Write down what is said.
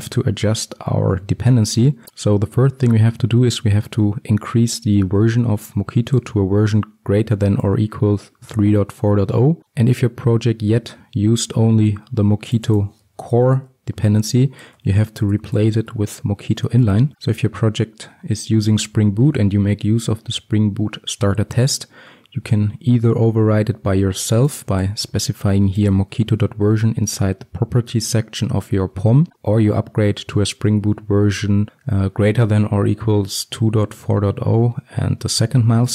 to adjust our dependency. So the first thing we have to do is we have to increase the version of Mockito to a version greater than or equal 3.4.0. And if your project yet used only the Mockito core dependency, you have to replace it with Mockito inline. So if your project is using Spring Boot and you make use of the Spring Boot starter test, you can either override it by yourself by specifying here mockito.version inside the properties section of your POM, or you upgrade to a Spring Boot version greater than or equals 2.4.0 and the second milestone.